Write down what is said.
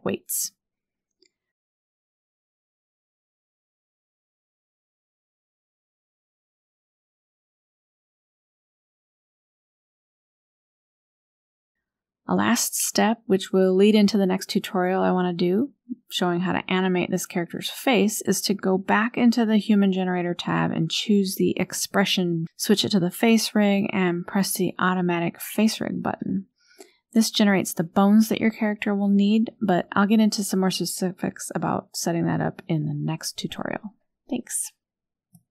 weights. A last step, which will lead into the next tutorial I want to do, showing how to animate this character's face, is to go back into the Human Generator tab and choose the expression, switch it to the face rig, and press the automatic face rig button. This generates the bones that your character will need, but I'll get into some more specifics about setting that up in the next tutorial. Thanks.